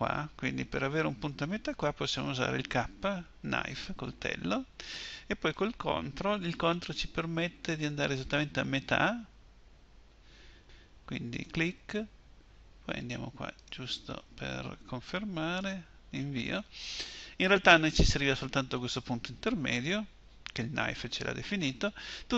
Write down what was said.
qua, quindi per avere un puntamento qua possiamo usare il K, knife, coltello, e poi col CTRL, il CTRL ci permette di andare esattamente a metà, quindi clic, poi andiamo qua giusto per confermare, invio. In realtà a noi ci serviva soltanto questo punto intermedio, che il knife ce l'ha definito.